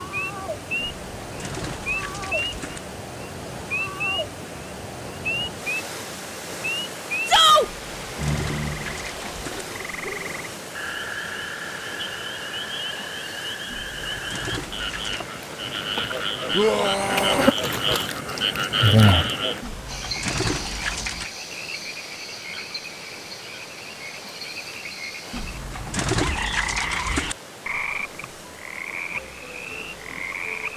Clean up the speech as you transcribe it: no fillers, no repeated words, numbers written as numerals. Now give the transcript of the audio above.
(no speech)